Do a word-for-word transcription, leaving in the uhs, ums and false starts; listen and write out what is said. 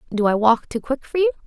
Do I walk too quick for you?